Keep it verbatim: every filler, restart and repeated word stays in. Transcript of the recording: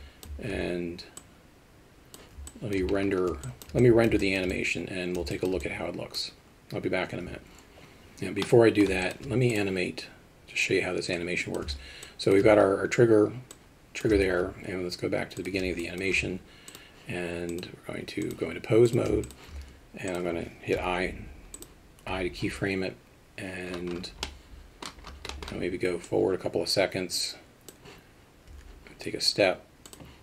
and let me render let me render the animation, and we'll take a look at how it looks. I'll be back in a minute. Now before I do that, let me animate to show you how this animation works. So we've got our, our trigger trigger there, and let's go back to the beginning of the animation, and we're going to go into pose mode, and I'm going to hit I I to keyframe it, and maybe go forward a couple of seconds, take a step,